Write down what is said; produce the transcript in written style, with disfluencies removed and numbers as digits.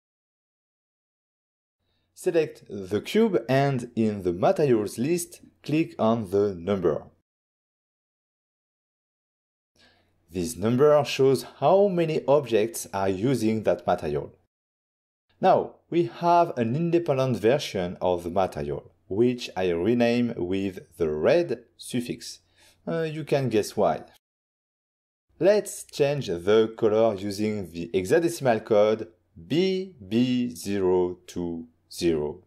Select the cube and in the materials list, click on the number. This number shows how many objects are using that material. Now, we have an independent version of the material, which I rename with the red suffix. You can guess why. Let's change the color using the hexadecimal code BB020.